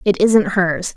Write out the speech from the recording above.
It isn't hers.